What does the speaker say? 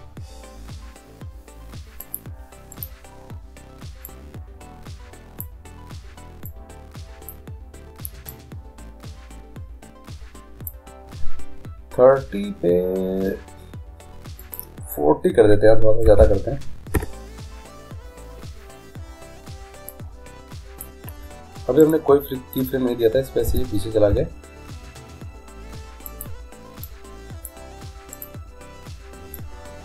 30 पे 40 कर देते हैं, थोड़ा सा ज़्यादा करते हैं। अभी हमने कोई की फ्रेम नहीं दिया था, इस पे से ये पीछे चला गया।